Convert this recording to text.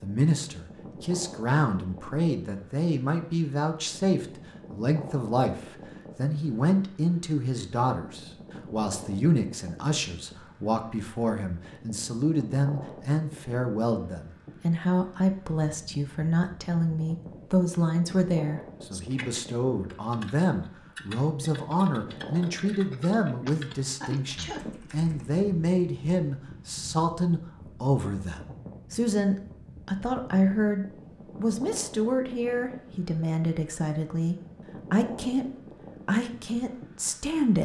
The minister kissed ground and prayed that they might be vouchsafed length of life. Then he went into his daughters, whilst the eunuchs and ushers walked before him and saluted them and farewelled them. And how I blessed you for not telling me those lines were there. So he bestowed on them robes of honor and entreated them with distinction, and they made him sultan over them. Susan, I thought I heard, was Miss Stewart here? He demanded excitedly. I can't stand it.